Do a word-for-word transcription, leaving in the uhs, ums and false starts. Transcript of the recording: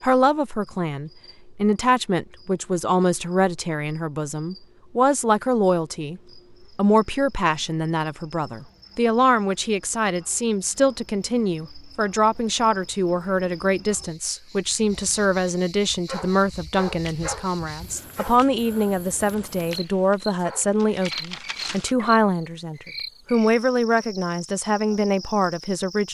Her love of her clan, an attachment which was almost hereditary in her bosom, was, like her loyalty, a more pure passion than that of her brother. The alarm which he excited seemed still to continue, for a dropping shot or two were heard at a great distance, which seemed to serve as an addition to the mirth of Duncan and his comrades. Upon the evening of the seventh day, the door of the hut suddenly opened, and two Highlanders entered, whom Waverley recognized as having been a part of his original